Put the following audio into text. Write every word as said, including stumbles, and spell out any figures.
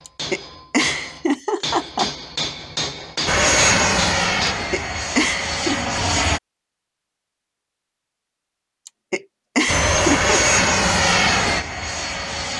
(no speech)